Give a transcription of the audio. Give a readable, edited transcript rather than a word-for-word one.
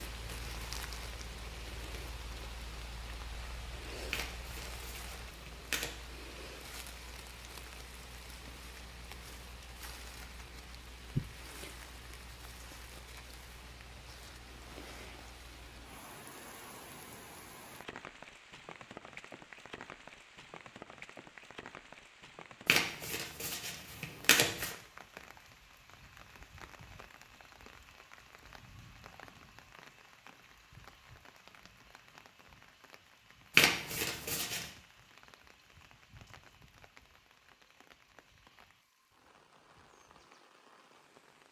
(no speech)